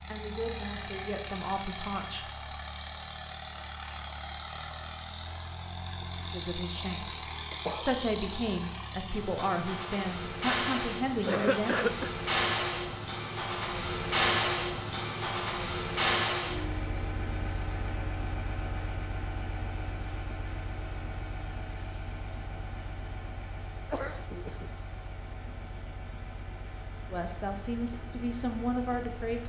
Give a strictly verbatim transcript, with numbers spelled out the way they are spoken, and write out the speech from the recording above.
And a good basket yet from off his haunch. Because of his shanks. Such I became, as people are who stand, not comprehending and resenting. West, thou seemest to be some one of our depraved